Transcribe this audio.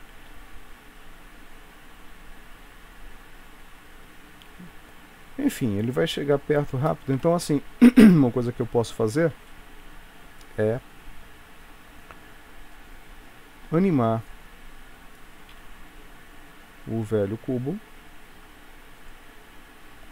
Enfim, ele vai chegar perto rápido. Então assim, uma coisa que eu posso fazer é animar o velho cubo